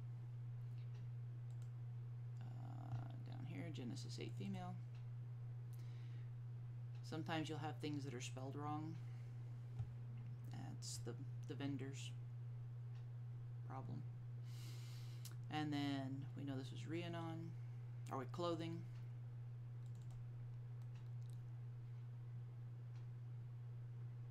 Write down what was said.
Down here, Genesis 8 female. Sometimes you'll have things that are spelled wrong. That's the vendor's problem. And then we know this was Rhiannon, or with clothing.